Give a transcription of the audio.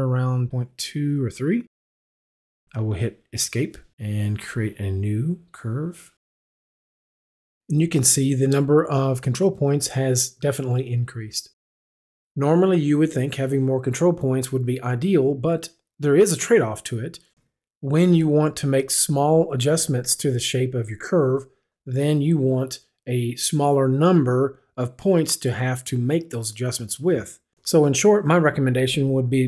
around 0.2 or 3. I will hit escape and create a new curve. And you can see the number of control points has definitely increased. Normally you would think having more control points would be ideal, but there is a trade-off to it. When you want to make small adjustments to the shape of your curve, then you want a smaller number of points to have to make those adjustments with. So in short, my recommendation would be